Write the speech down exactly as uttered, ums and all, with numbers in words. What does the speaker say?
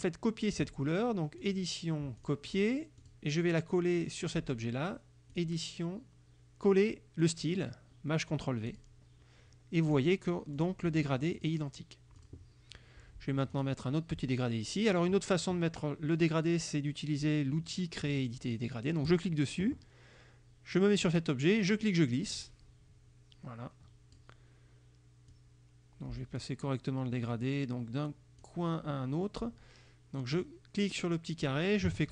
faites copier cette couleur, donc édition, copier, et je vais la coller sur cet objet-là, édition, coller le style, maj contrôle V, et vous voyez que donc le dégradé est identique. Je vais maintenant mettre un autre petit dégradé ici. Alors une autre façon de mettre le dégradé, c'est d'utiliser l'outil créer, éditer et dégrader. Donc je clique dessus, je me mets sur cet objet, je clique, je glisse. Voilà. Donc je vais placer correctement le dégradé, donc d'un coin à un autre. Donc je clique sur le petit carré, je fais